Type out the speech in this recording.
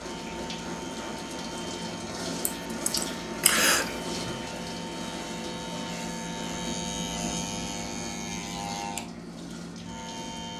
(no speech)